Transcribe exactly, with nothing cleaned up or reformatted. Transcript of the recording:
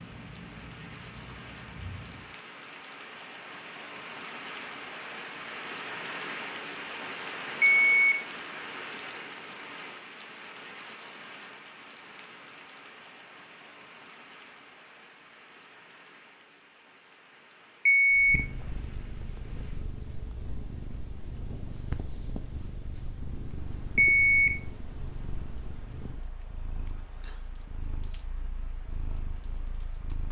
(no speech)